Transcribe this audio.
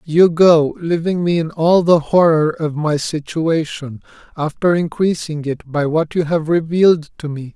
You go, leaving me in all the horror of my situation, after increasing it by what you have revealed to me.